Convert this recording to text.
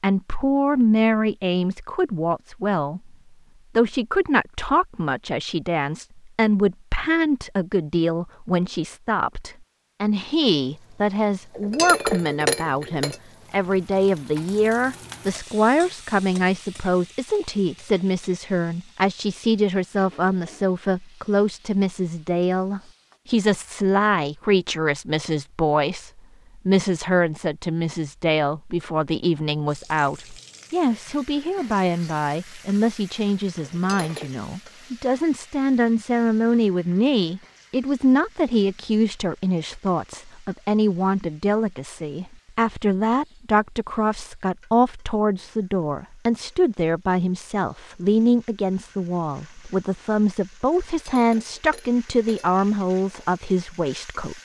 and poor Mary Ames could waltz well, though she could not talk much as she danced, and would pant a good deal when she stopped. And he that has workmen about him every day of the year. "The squire's coming, I suppose, isn't he?" said Mrs. Hearn, as she seated herself on the sofa close to Mrs. Dale. "He's a sly creature, is Mrs. Boyce," Mrs. Hearn said to Mrs. Dale before the evening was out. "Yes, he'll be here by and by, unless he changes his mind, you know. He doesn't stand on ceremony with me." It was not that he accused her in his thoughts of any want of delicacy. After that, Dr. Crofts got off towards the door, and stood there by himself, leaning against the wall, with the thumbs of both his hands stuck into the armholes of his waistcoat.